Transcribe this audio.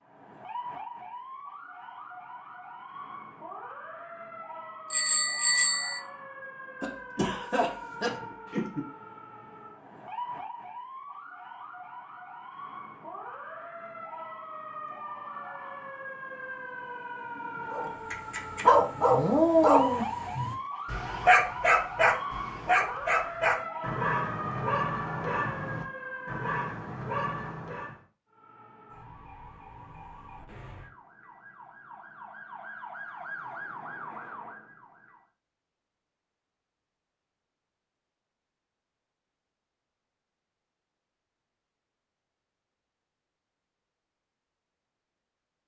(no speech)